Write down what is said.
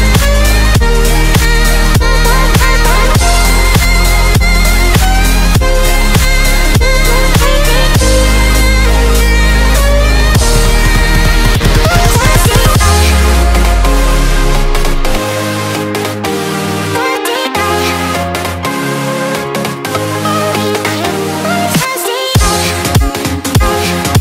(no speech)